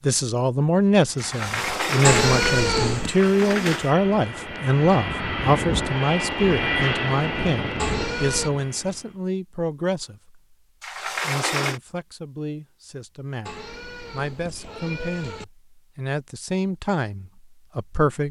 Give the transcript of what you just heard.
This is all the more necessary inasmuch as the material which our life and love offers to my spirit and to my pen is so incessantly progressive and so inflexibly systematic, my best companion, and at the same time a perfect